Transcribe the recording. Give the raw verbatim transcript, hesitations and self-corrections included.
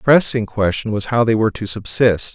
pressing question was how they were to subsist.